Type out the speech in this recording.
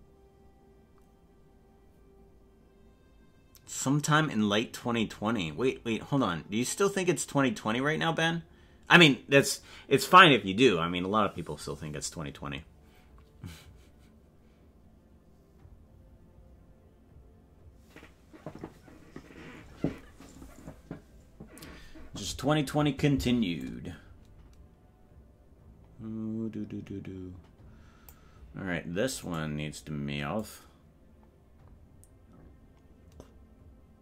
Sometime in late 2020. Wait, hold on. Do you still think it's 2020 right now, Ben? I mean, it's fine if you do. I mean, a lot of people still think it's 2020. Just 2020 continued. All right, this one needs to meow.